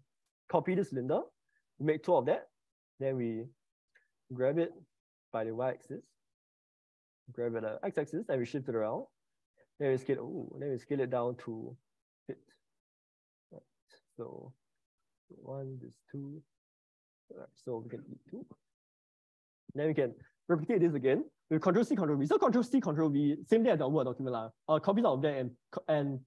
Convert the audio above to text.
copy this cylinder, we make 2 of that, then we grab it by the y-axis, grab it at the x-axis, and we shift it around. Then we scale it down to fit. Right. So 1, this 2. Right. So we can 2. Then we can replicate this again with Ctrl+C, Ctrl+V. So Ctrl+C, Ctrl+V, same thing as the Word document. Copy out of that and